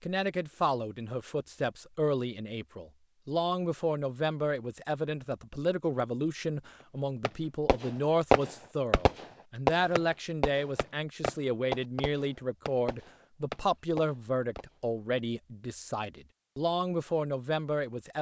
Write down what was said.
Connecticut followed in her footsteps early in April. Long before November, it was evident that the political revolution among the people of the North was thorough, and that Election Day was anxiously awaited merely to record the popular verdict already decided. Long before November, it was